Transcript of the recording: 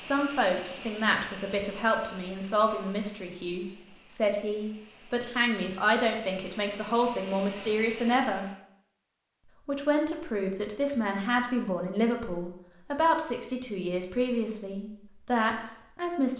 "Some folks would think that was a bit of help to me in solving the mystery, Hugh," said he; "but hang me if I don't think it makes the whole thing more mysterious than ever." Which went to prove that this man had been born in Liverpool about 62 years previously; that, as Mr.